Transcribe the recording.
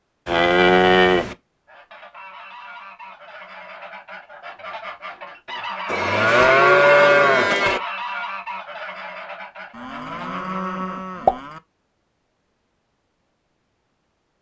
(no speech)